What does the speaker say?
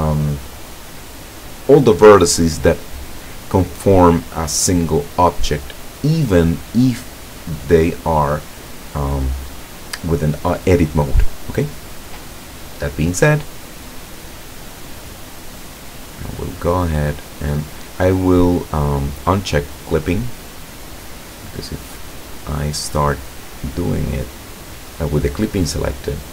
all the vertices that conform a single object, even if they are with an edit mode. Okay. That being said, I will go ahead and I will uncheck clipping, because if I start doing it with the clipping selected,